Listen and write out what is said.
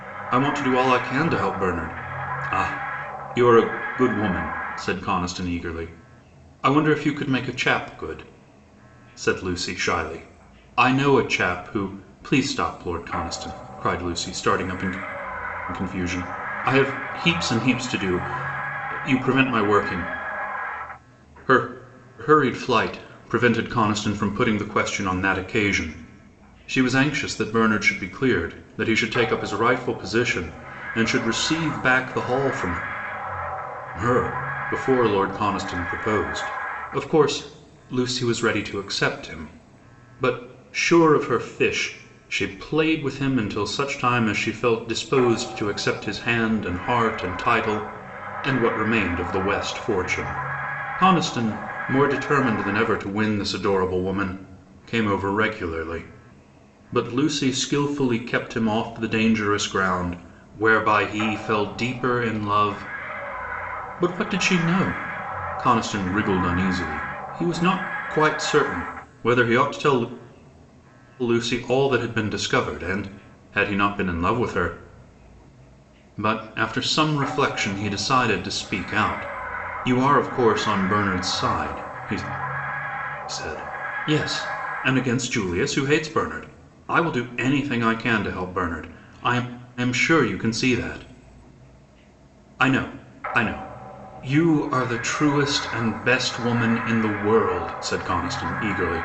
I want to do all I can to help Bernard. Ah, you are a good woman, said Conniston eagerly. I wonder if you could make a chap good, said Lucy shyly. I know a chap who... Please stop, Lord Conniston, cried Lucy, starting up in confusion. I have heaps and heaps to do. You prevent my working. Her hurried flight prevented Conniston from putting the question on that occasion. She was anxious that Bernard should be cleared, that he should take up his rightful position, and should receive back the Hall from her before Lord Conniston proposed. Of course, Lucy was ready to accept him, but sure of her fish, she played with him until such time as she felt disposed to accept his hand and heart and title, and what remained of the West fortune. Conniston, more determined than ever to win this adorable woman, came over regularly. But Lucy skillfully kept him off the dangerous ground, whereby he fell deeper in love. But what did she know? Conniston wriggled uneasily. He was not quite certain whether he ought to tell Lucy all that had been discovered, and had he not been in love with her? But after some reflection he decided to speak out. You are, of course, on Bernard's side, he said. Yes, and against Julius, who hates Bernard. I will do anything I can to help Bernard. I am sure you can see that. I know. You are the truest and best woman in the world, said Conniston eagerly.